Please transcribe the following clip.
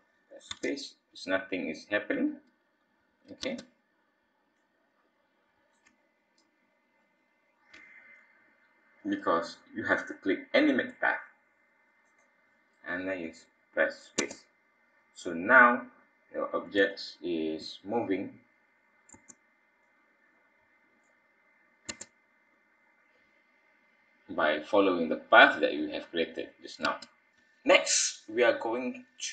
space, nothing is happening. Okay, because you have to click animate path and then you press space. So now your object is moving by following the path that you have created just now. Next, we are going